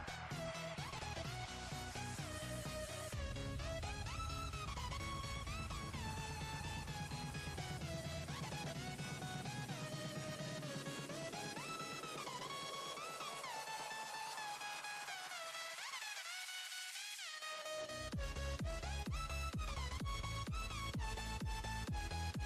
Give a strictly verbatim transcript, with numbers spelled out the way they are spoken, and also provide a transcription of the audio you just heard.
(no speech)